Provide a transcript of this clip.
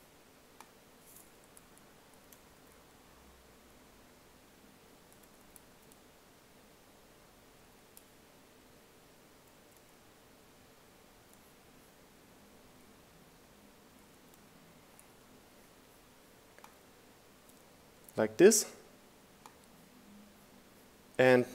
Like this. And